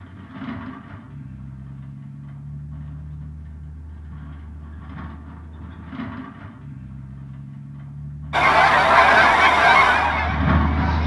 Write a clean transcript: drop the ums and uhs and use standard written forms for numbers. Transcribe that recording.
(no speech)